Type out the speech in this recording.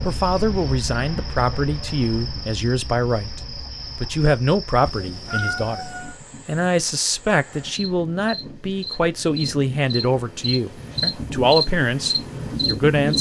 Her father will resign the property to you as yours by right, but you have no property in his daughter. And I suspect that she will not be quite so easily handed over to you. To all appearance, your good aunt's